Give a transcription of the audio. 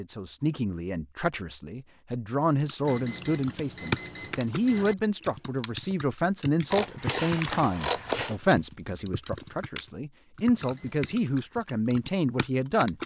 so sneakingly and treacherously, had drawn his sword and stood and faced him, then he who had been struck would have received offence and insult at the same time. Offence because he was struck treacherously, insult because he who struck him maintained what he had done,